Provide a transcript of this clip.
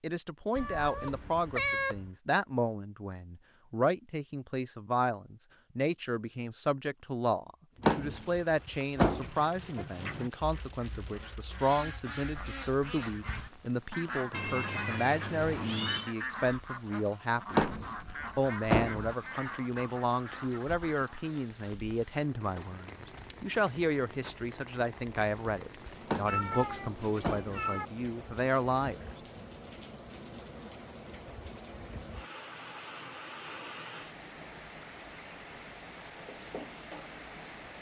It is to point out in the progress of things that moment when, right taking place of violence, nature became subject to law, to display that chain of surprising events in consequence of which the strong submitted to serve the weak, and the people to purchase imaginary ease at the expense of real happiness. O man, whatever country you may belong to, whatever your opinions may be, attend to my words. You shall hear your history such as I think I have read it, not in books composed by those like you, for they are liars.